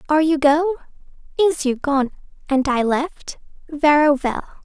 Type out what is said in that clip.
Are you go? Is you gone, and I left? Very well.